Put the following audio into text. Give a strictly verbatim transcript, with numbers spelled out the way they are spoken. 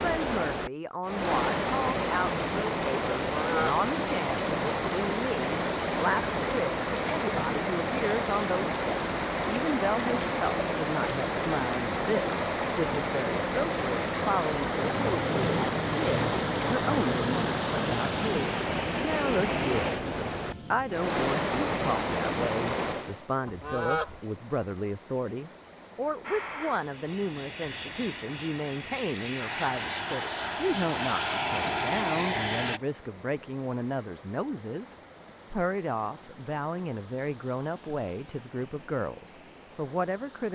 friend Murphy on watch called out to the paper and on the chance of between me, last twist, anybody who appears on those steps. Even Belle herself could not help smiling at this, which was very appropriate, following the proof she had hid her own remarks about his. Now look here. I don't want you to talk that way, responded Philip with brotherly authority. Or which one of the numerous institutions you maintain in your private city. We don't knock each other down and run the risk of breaking one another's noses. Hurried off, bowing in a very grown-up way to the group of girls. For whatever criticism